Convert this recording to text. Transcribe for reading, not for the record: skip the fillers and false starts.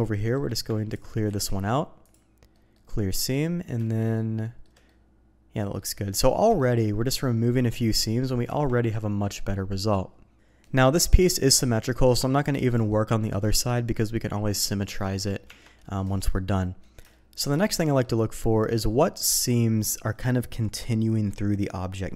Over here, we're just going to clear this one out, clear seam, and then, yeah, that looks good. So already, we're just removing a few seams and we already have a much better result. Now this piece is symmetrical, so I'm not going to even work on the other side because we can always symmetrize it once we're done. So the next thing I like to look for is what seams are kind of continuing through the object.